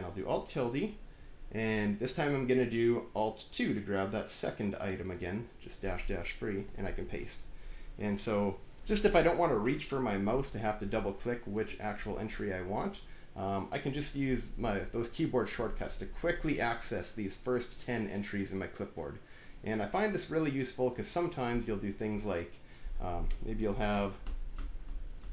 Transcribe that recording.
I'll do Alt tilde, and this time I'm going to do Alt 2 to grab that second item again, just -- free, and I can paste. And so just if I don't want to reach for my mouse to have to double click which actual entry I want, I can just use those keyboard shortcuts to quickly access these first 10 entries in my clipboard. And I find this really useful because sometimes you'll do things like maybe you'll have